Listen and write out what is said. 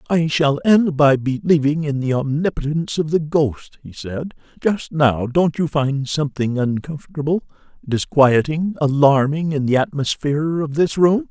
"I shall end by believing in the omnipotence of the ghost," he said. "Just now, don't you find something uncomfortable, disquieting, alarming in the atmosphere of this room?"